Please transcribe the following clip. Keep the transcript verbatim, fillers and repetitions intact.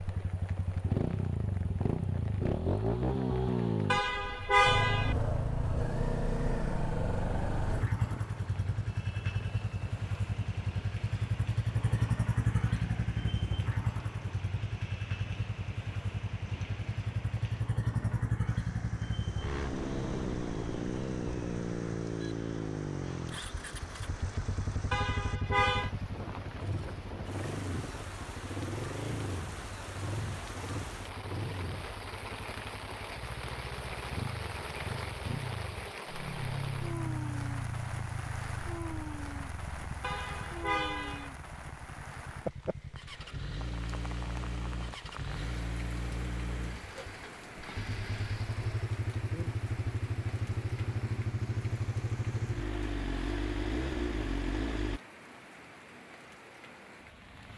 (no speech)